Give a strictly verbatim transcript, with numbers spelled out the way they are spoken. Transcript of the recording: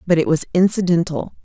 but it was incidental.